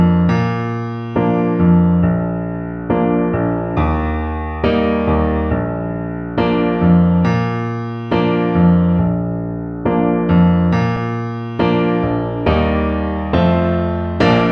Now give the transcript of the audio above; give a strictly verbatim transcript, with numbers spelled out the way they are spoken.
(no speech)